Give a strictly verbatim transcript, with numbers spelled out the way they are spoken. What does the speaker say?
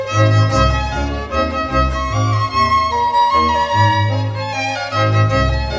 (no speech)